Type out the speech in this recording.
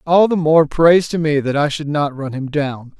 All the more praise to me that I should not run him down.